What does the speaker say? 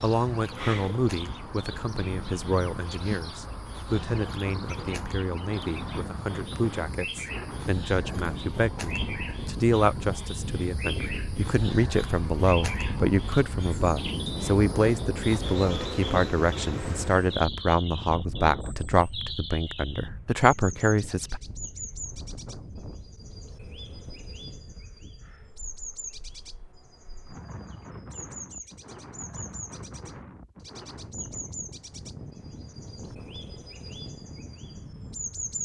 Along went Colonel Moody with a company of his Royal Engineers, Lieutenant Mayne of the Imperial Navy with 100 bluejackets, and Judge Matthew Begbie, to deal out justice to the offender. You couldn't reach it from below, but you could from above, so we blazed the trees below to keep our direction and started up round the hog's back to drop to the bank under. The trapper carries his